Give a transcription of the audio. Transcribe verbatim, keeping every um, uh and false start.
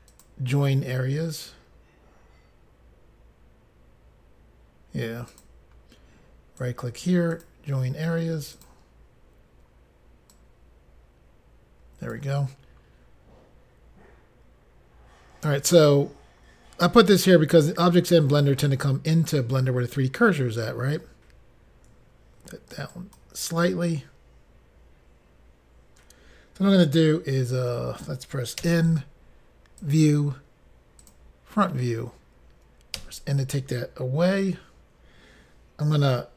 join areas. Yeah. Right click here, join areas. There we go. All right, so I put this here because objects in Blender tend to come into Blender where the three cursor is at, right? Put that down slightly. So what I'm going to do is uh, let's press in, view, front view. Press N to take that away. I'm going to